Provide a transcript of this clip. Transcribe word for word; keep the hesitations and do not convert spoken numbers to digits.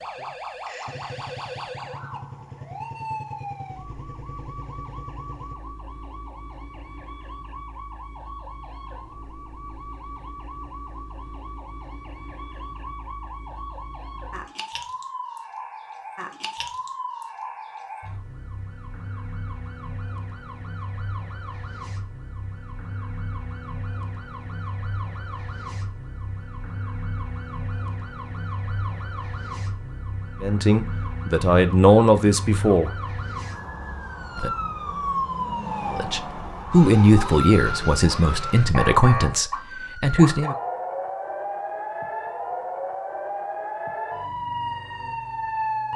That I had known of this before. Who in youthful years was his most intimate acquaintance, and whose name...